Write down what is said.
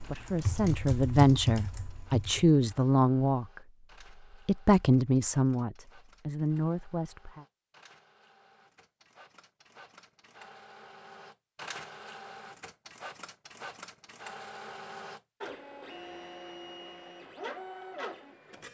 but for a center of adventure, I'd choose the long walk. It beckoned me somewhat as the northwest path.